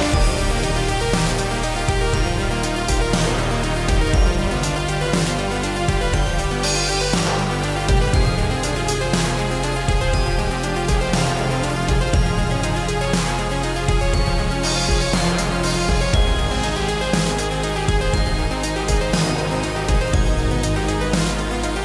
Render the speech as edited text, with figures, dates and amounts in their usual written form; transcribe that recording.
(no speech)